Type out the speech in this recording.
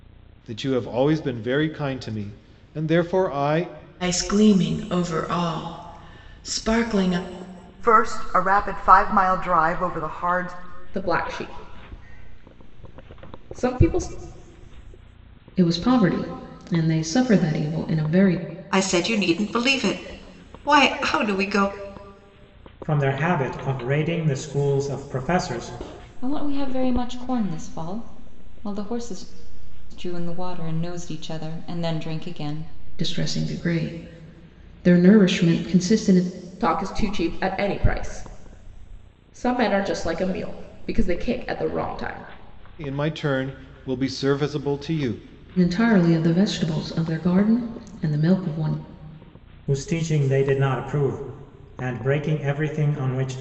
that you have always been very kind to me, and therefore Eyes gleaming over all, sparkling. First, a rapid 5-mile drive over the hard... The black sheep. Some people... It was poverty, and they suffered that evil in a very... I said you needn't believe it. Why, how do we go? From their habit of raiding the schools of professors. And won't we have very much corn this fall? While the horses drew in the water and nosed each other, and then drank again. Distressing degree. Their nourishment consisted in... Talk is too cheap at any price. Some men are just like a mule, because they kick at the wrong time. In my turn, will be serviceable to you. Entirely of the vegetables of their garden, and the milk of one. Whose teaching they did not approve, and breaking everything on which